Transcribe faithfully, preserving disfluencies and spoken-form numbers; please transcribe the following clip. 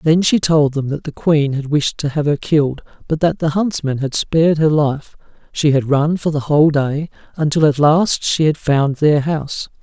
Then she told them that the queen had wished to have her killed, but that the huntsman had spared her life. She had run for the whole day, until at last she had found their house.